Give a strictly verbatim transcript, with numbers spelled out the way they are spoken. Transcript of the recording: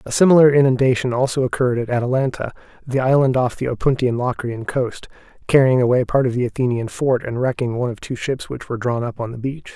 A similar inundation also occurred at Atalanta, the island off the Opuntian Locrian coast, carrying away part of the Athenian fort and wrecking one of two ships which were drawn up on the beach.